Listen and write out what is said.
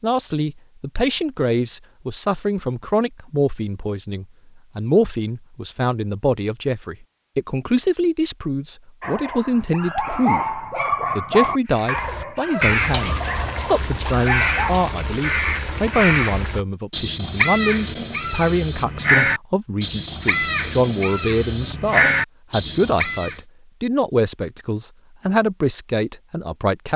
Lastly, the patient Graves was suffering from chronic morphine poisoning, and morphine was found in the body of Jeffrey. It conclusively disproves what it was intended to prove, that Jeffrey died by his own hand. Stopford's claims are, I believe, made by only one firm of opticians in London, Parry and Cuxton of Regent Street. John wore a beard and moustache, had good eyesight, did not wear spectacles, and had a brisk gait and upright carriage.